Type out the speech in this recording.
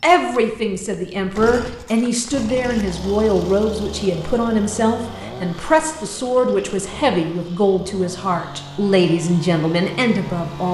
"Everything," said the emperor, and he stood there in his royal robes which he had put on himself, and pressed the sword which was heavy with gold to his heart. "Ladies and gentlemen, and above all,